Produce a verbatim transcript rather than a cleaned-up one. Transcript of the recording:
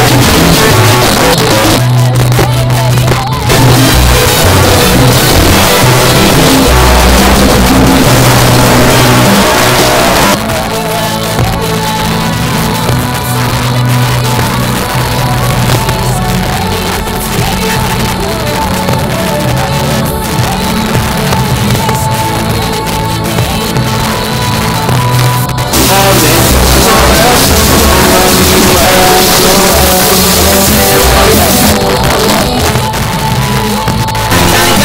(no speech)